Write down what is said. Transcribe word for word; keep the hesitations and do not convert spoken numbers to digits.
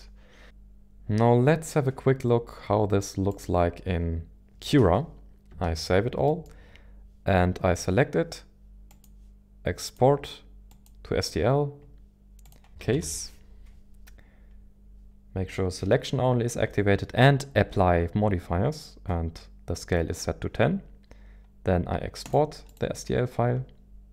Now let's have a quick look how this looks like in Cura. I save it all and I select it, export to S T L, case, make sure selection only is activated and apply modifiers, and the scale is set to ten. Then I export the S T L file,